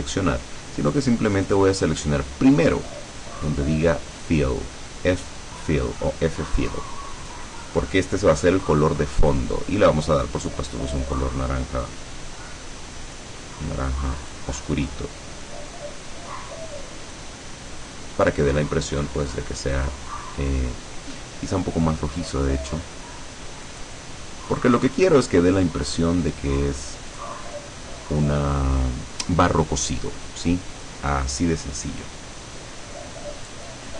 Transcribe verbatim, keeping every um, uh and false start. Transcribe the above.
seleccionar, sino que simplemente voy a seleccionar primero donde diga Fill, F-Fill o F-Fill, porque este se va a hacer el color de fondo y le vamos a dar, por supuesto, pues un color naranja, naranja oscurito, para que dé la impresión pues de que sea eh, quizá un poco más rojizo, de hecho, porque lo que quiero es que dé la impresión de que es una barro cocido, ¿sí? Así de sencillo.